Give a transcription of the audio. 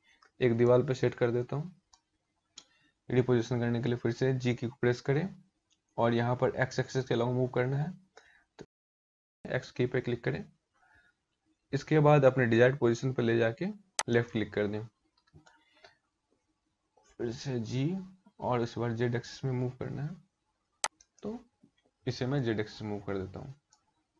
एक दीवार पे सेट कर देता हूँ। रिपोजिशन करने के लिए फिर से G की को प्रेस करें और यहाँ पर X एक्सिस के अलॉन्ग मूव करना है तो X की पे क्लिक करें। इसके बाद अपने डिजायर्ड पोजीशन पर ले जाके लेफ्ट क्लिक कर दें, फिर से G और इस बार Z एक्सिस में मूव करना है तो इसे मैं Z एक्सिस मूव कर देता हूँ।